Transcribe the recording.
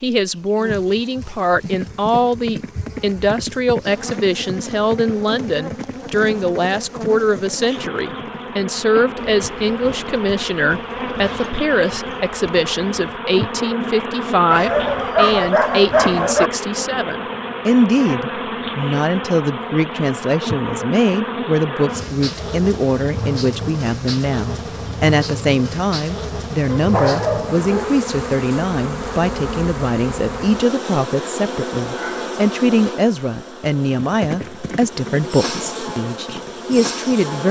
He has borne a leading part in all the industrial exhibitions held in London during the last quarter of a century, and served as English commissioner at the Paris exhibitions of 1855 and 1867. Indeed, not until the Greek translation was made were the books grouped in the order in which we have them now, and at the same time, their number was increased to 39 by taking the writings of each of the prophets separately and treating Ezra and Nehemiah as different books. He is treated